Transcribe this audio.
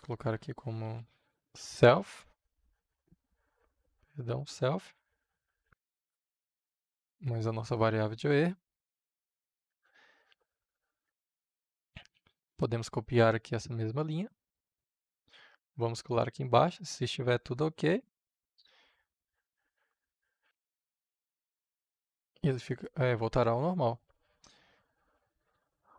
colocar aqui como self. Perdão, self. Mais a nossa variável de erro. Podemos copiar aqui essa mesma linha. Vamos colar aqui embaixo, se estiver tudo ok. Ele voltará ao normal.